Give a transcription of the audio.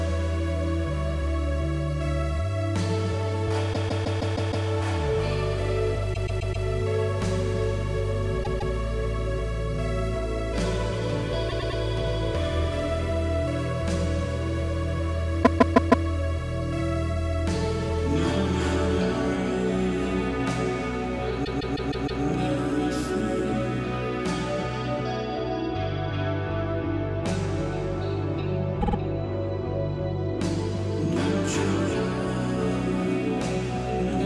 (no speech)